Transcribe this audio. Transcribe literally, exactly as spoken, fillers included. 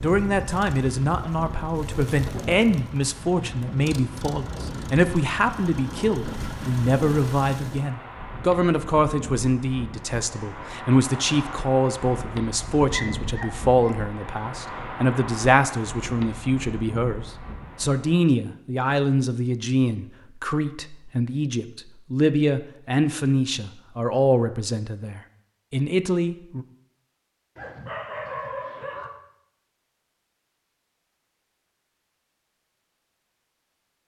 During that time, it is not in our power to prevent any misfortune that may befall us, and if we happen to be killed, we never revive again. The government of Carthage was indeed detestable, and was the chief cause both of the misfortunes which had befallen her in the past, and of the disasters which were in the future to be hers. Sardinia, the islands of the Aegean, Crete and Egypt, Libya and Phoenicia are all represented there. In Italy,